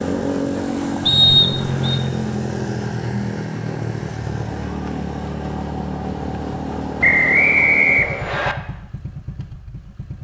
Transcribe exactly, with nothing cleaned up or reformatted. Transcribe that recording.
(no speech)